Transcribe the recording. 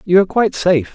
You are quite safe.